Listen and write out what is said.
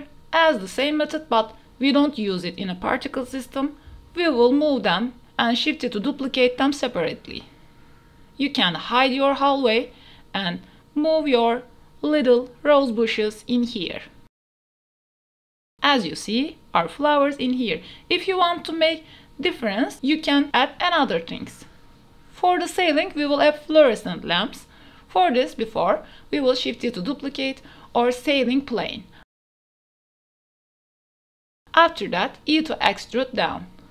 as the same method, but we don't use it in a particle system. We will move them and shift it to duplicate them separately. You can hide your hallway and move your little rose bushes in here. As you see, our flowers in here. If you want to make difference, you can add another things. For the ceiling, we will add fluorescent lamps. For this, before, we will shift it to duplicate our ceiling plane. After that, E to extrude down.